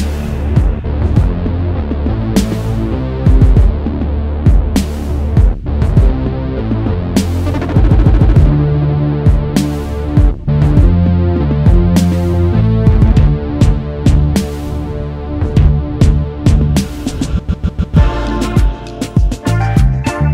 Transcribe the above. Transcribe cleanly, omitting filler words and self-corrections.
(no speech)